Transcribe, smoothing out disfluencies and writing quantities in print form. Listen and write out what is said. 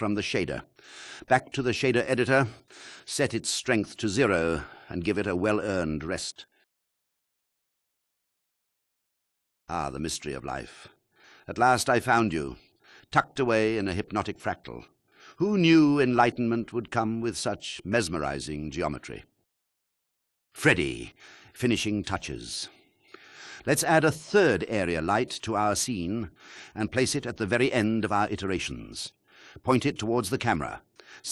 from the shader. Back to the shader editor, set its strength to 0 and give it a well-earned rest. Ah, the mystery of life. At last I found you, tucked away in a hypnotic fractal. Who knew enlightenment would come with such mesmerizing geometry? Freddy, finishing touches. Let's add a third area light to our scene and place it at the very end of our iterations. Point it towards the camera.